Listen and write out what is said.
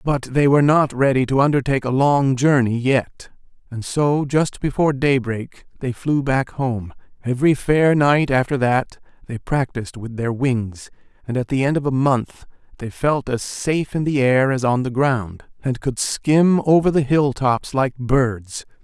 But they were not ready to undertake a long journey yet, and so just before daybreak they flew back home. Every fair night after that they practiced with their wings, and at the end of a month they felt as safe in the air as on the ground, and could skim over the hilltops like birds.